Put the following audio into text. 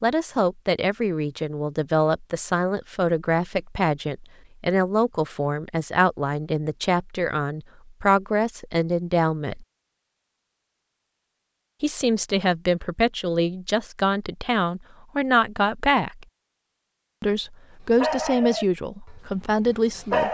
Let us hope that every region will develop the silent photographic pageant in a local form as outlined in the chapter on Progress and Endowment. He seems to have been perpetually just gone to town or not got back. Goes the same as usual, confoundedly slow.